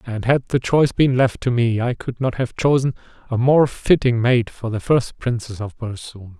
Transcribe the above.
and had the choice been left to me, I could not have chosen a more fitting mate for the first princess of Barsoom.